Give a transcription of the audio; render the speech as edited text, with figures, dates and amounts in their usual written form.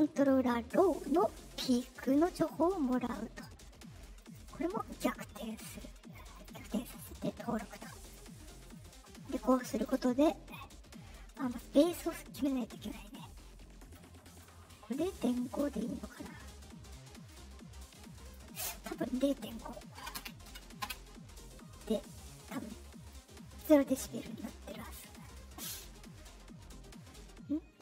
ウトロラローのピークの情報をもらうと。これも逆転させて登録と。で、こうすることで、ベースを決めないといけないね。0.5 でいいのかな。多分 0.5 で、多分0デシベルになってるはず。